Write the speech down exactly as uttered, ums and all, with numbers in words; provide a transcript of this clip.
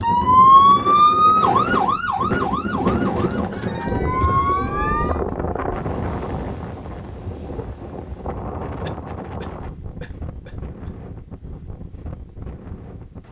(no speech)